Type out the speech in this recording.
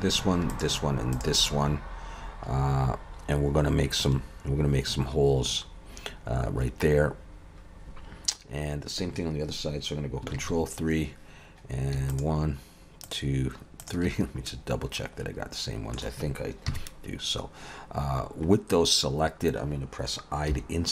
this one, and this one, and we're gonna make some holes right there. And the same thing on the other side. So I'm gonna go Control 3 and 1, 2, 3. Let me just double check that I got the same ones. I think I do. So with those selected, I'm going to press I to insert.